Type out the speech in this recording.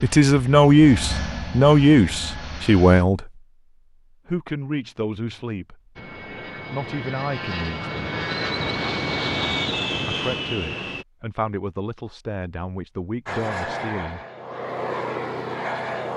"It is of no use, no use," she wailed. "Who can reach those who sleep? Not even I can reach them." I crept to it and found it was the little stair down which the weak dawn was stealing.